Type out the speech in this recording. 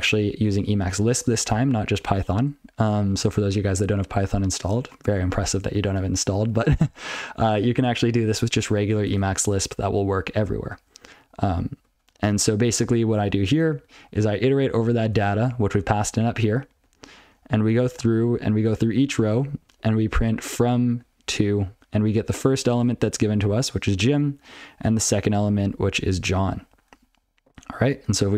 actually using Emacs Lisp this time, not just Python. So for those of you guys that don't have Python installed, very impressive that you don't have it installed, but you can actually do this with just regular Emacs Lisp that will work everywhere. And so basically what I do here is I iterate over that data, which we passed in up here, and we go through each row and we print from to, and we get the first element that's given to us, which is Jim, and the second element, which is John. All right, and so if we